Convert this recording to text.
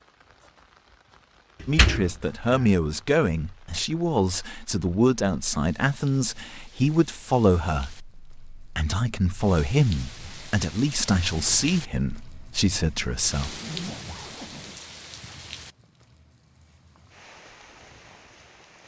Demetrius that Hermia was going, as she was, to the wood outside Athens, he would follow her. "And I can follow him, and at least I shall see him," she said to herself.